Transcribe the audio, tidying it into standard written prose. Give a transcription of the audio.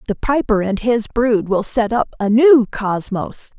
the Piper and his brood will set up a new cosmos.